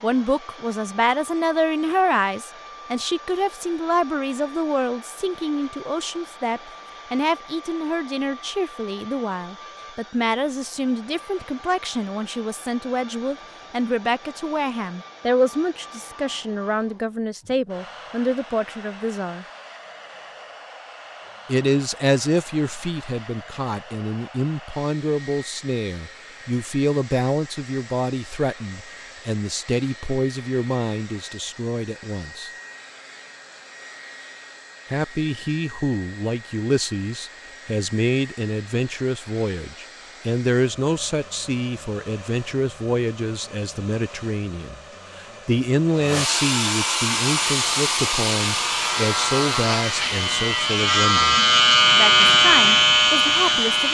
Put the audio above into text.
One book was as bad as another in her eyes, and she could have seen the libraries of the world sinking into ocean's depth and have eaten her dinner cheerfully the while. But matters assumed a different complexion when she was sent to Edgewood and Rebecca to Wareham. There was much discussion around the governor's table under the portrait of the Tsar. It is as if your feet had been caught in an imponderable snare. You feel the balance of your body threatened, and the steady poise of your mind is destroyed at once. Happy he who, like Ulysses, has made an adventurous voyage, and there is no such sea for adventurous voyages as the Mediterranean, the inland sea which the ancients looked upon as so vast and so full of wonder. That this time was the happiest of